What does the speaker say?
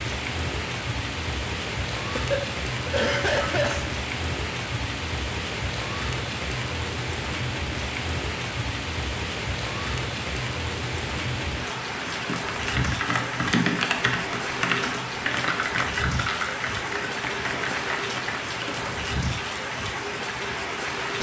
(no speech)